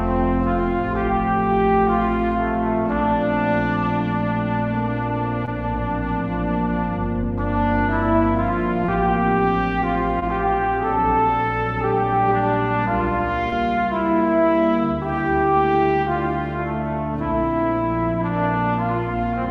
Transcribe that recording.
(no speech)